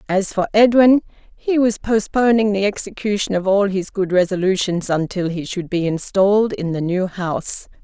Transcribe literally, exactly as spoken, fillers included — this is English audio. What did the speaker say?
As for Edwin, he was postponing the execution of all his good resolutions until he should be installed in the new house.